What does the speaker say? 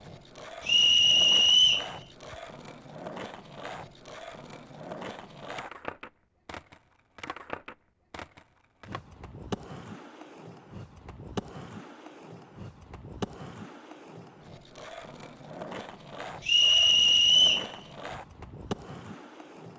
(no speech)